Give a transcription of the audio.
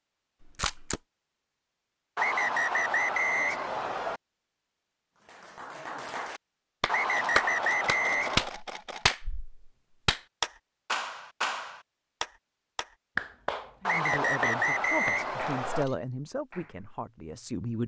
Evidence of contact between Stella and himself, we can hardly assume he would